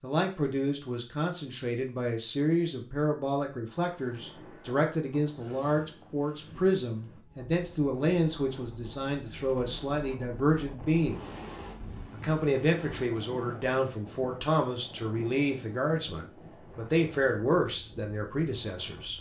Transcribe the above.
The light produced was concentrated by a series of parabolic reflectors directed against a large quartz prism and thence through a lens which was designed to throw a slightly divergent beam. A company of infantry was ordered down from Fort Thomas to relieve the guardsmen, but they fared worse than their predecessors.